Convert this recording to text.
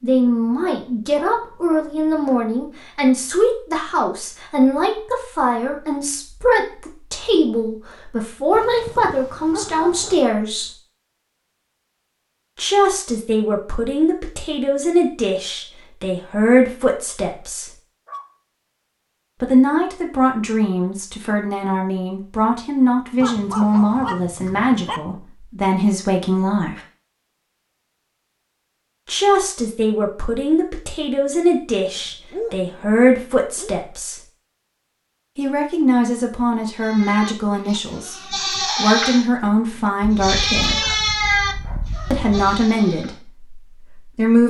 They might get up early in the morning and sweep the house and light the fire and spread the table before my father comes downstairs." Just as they were putting the potatoes in a dish, they heard footsteps. But the night that brought dreams to Ferdinand Arline brought him not visions more marvelous and magical than his waking life. Just as they were putting the potatoes in a dish, they heard footsteps. He recognizes upon it her magical initials, worked in her own fine dark hair. It had not amended. Their movement